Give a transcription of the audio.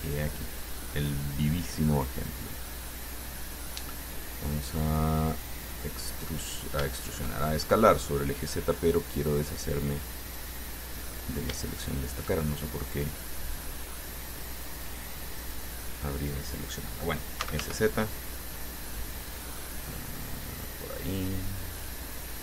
Aquí, el vivísimo ejemplo. Vamos a extrusionar, a escalar sobre el eje Z, pero quiero deshacerme de la selección de esta cara, no sé por qué habría seleccionado. Bueno, SZ por ahí,